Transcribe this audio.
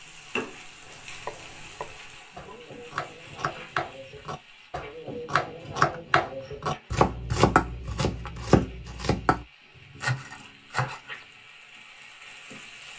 (no speech)